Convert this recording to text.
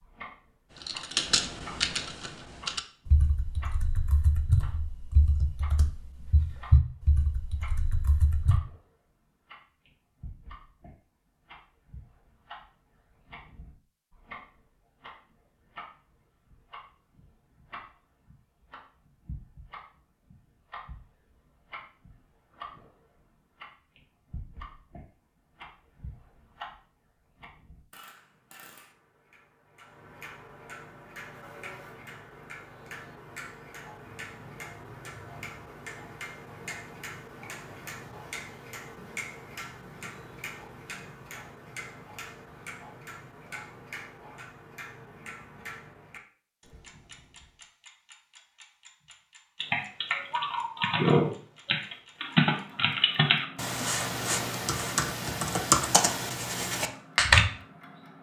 (no speech)